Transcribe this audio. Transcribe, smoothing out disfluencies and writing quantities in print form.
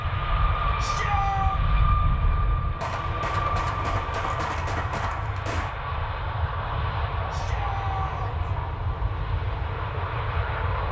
(no speech)